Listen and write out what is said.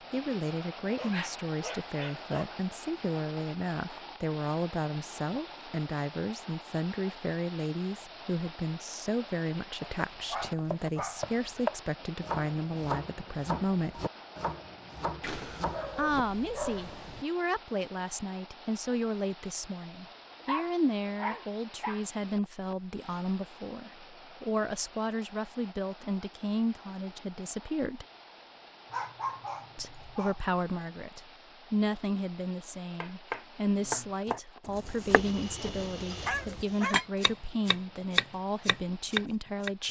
He related a great many stories to Fairyfoot, and singularly enough, they were all about himself and divers and sundry fairy ladies who had been so very much attached to him that he scarcely expected to find them alive at the present moment. "Ah, Missy, you were up late last night, and so you're late this morning." Here and there, old trees had been felled the autumn before, or a squatter's roughly built and decaying cottage had disappeared. Overpowered Margaret. Nothing had been the same, and this slight, all-pervading instability had given her greater pain than if all had been two entirely